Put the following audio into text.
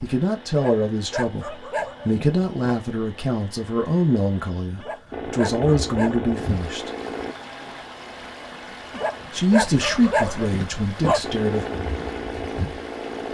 He could not tell her of his trouble, and he could not laugh at her accounts of her own melancholia, which was always going to be finished. She used to shriek with rage when Dick stared at her.